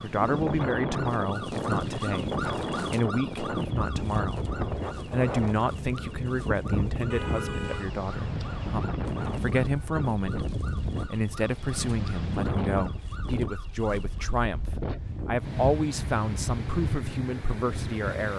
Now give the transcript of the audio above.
Her daughter will be married tomorrow, if not today. In a week, if not tomorrow. And I do not think you can regret the intended husband of your daughter. Forget him for a moment, and instead of pursuing him, let him go. Eat it with joy, with triumph. I have always found some proof of human perversity or error